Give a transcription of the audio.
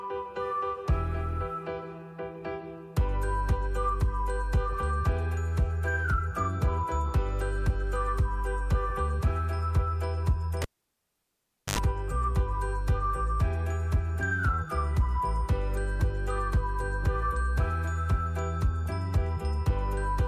(no speech)